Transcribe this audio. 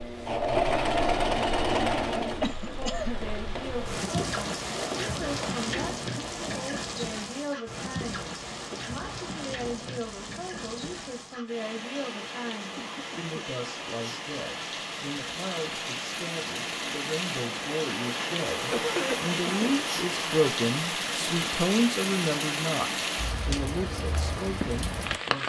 From the idea of a time. In the dust lies dead. In the clouds it's scattered. The rainbow glory is dead. When the lute is broken, sweet tones are remembered not. When the lips have spoken,